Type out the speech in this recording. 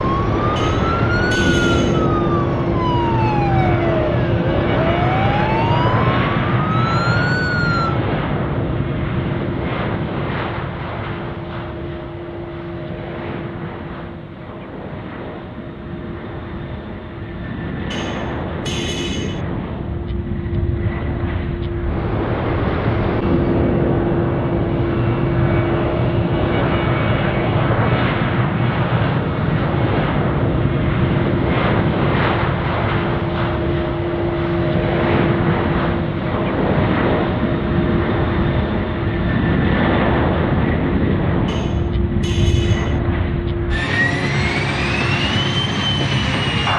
(no speech)